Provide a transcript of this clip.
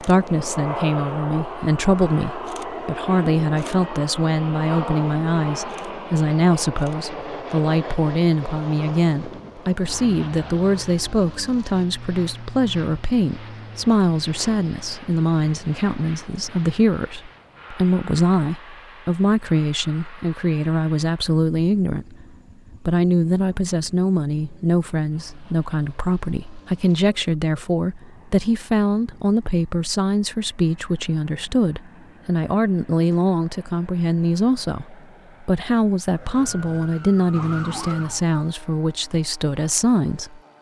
Darkness then came over me and troubled me, but hardly had I felt this when, by opening my eyes, as I now suppose, the light poured in upon me again. I perceived that the words they spoke sometimes produced pleasure or pain, smiles or sadness in the minds and countenances of the hearers. And what was I? Of my creation and creator I was absolutely ignorant, but I knew that I possessed no money, no friends, no kind of property. I conjectured, therefore, that he found on the paper signs for speech which he understood, and I ardently longed to comprehend these also. But how was that possible when I did not even understand the sounds for which they stood as signs?